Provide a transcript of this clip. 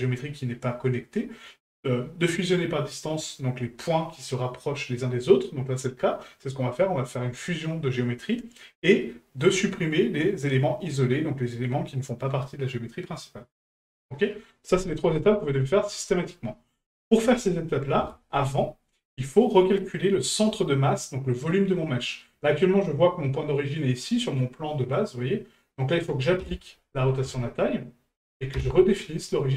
géométrie qui n'est pas connectée, de fusionner par distance, donc les points qui se rapprochent les uns des autres, donc là c'est le cas, c'est ce qu'on va faire, on va faire une fusion de géométrie, et de supprimer les éléments isolés, donc les éléments qui ne font pas partie de la géométrie principale. Ok? Ça c'est les 3 étapes que vous devez faire systématiquement. Pour faire ces étapes-là, avant, il faut recalculer le centre de masse, donc le volume de mon mesh. Là actuellement je vois que mon point d'origine est ici, sur mon plan de base, vous voyez, donc là il faut que j'applique la rotation de la taille, et que je redéfinisse l'origine